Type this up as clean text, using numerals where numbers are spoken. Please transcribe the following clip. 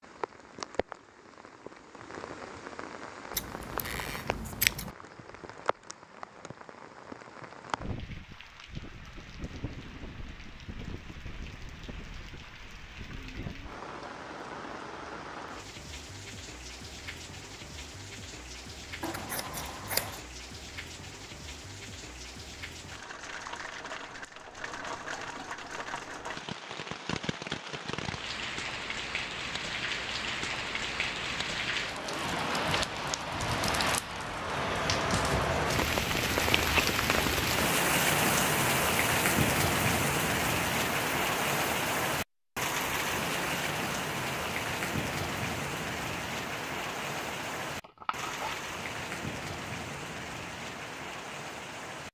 (no speech)